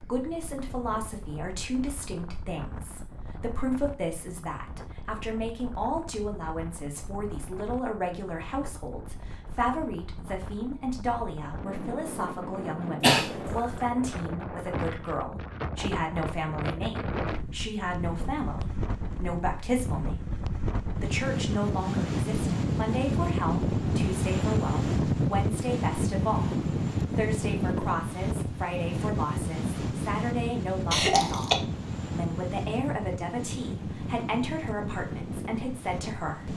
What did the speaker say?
Goodness and philosophy are two distinct things. The proof of this is that, after making all due allowances for these little irregular households, Favourite, Zéphine, and Dahlia were philosophical young women, while Fantine was a good girl. She had no family name. She had no family, no baptismal name. The church no longer existed. Monday for hell, Tuesday for love, Wednesday best of all, Thursday for crosses, Friday for losses, Saturday no luck at all. Then, with the air of a devotee, had entered her apartments and had said to her,